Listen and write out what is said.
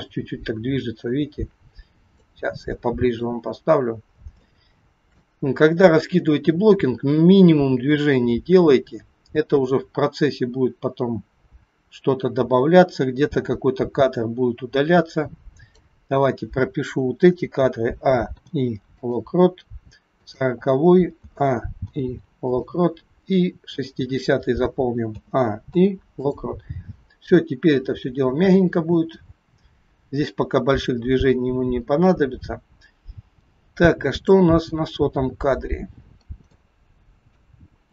чуть-чуть так движется, видите? Сейчас я поближе вам поставлю. Когда раскидываете блокинг, минимум движений делайте. Это уже в процессе будет потом что-то добавляться, где-то какой-то кадр будет удаляться. Давайте пропишу вот эти кадры А и локрот, 40-й А и локрот и 60-й заполним А и локрот. Все, теперь это все дело мягенько будет. Здесь пока больших движений ему не понадобится. Так, а что у нас на 100-м кадре?